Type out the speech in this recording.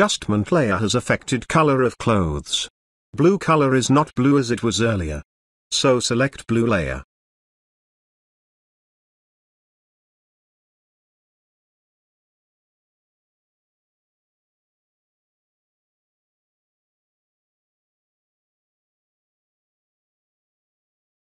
adjustment layer has affected color of clothes. Blue color is not blue as it was earlier. So select blue layer.